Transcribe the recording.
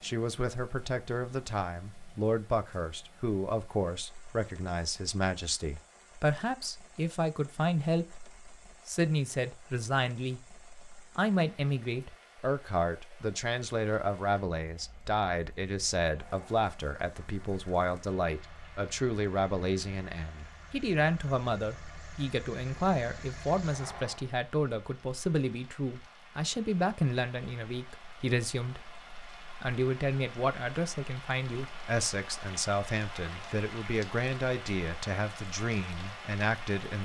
She was with her protector of the time, Lord Buckhurst, who, of course, recognized His Majesty. "Perhaps if I could find help," Sidney said resignedly, "I might emigrate." Urquhart, the translator of Rabelais, died, it is said, of laughter at the people's wild delight, a truly Rabelaisian end. Kitty ran to her mother, eager to inquire if what Mrs. Presty had told her could possibly be true. "I shall be back in London in a week," he resumed, "and you will tell me at what address I can find you." Essex and Southampton, that it would be a grand idea to have the dream enacted in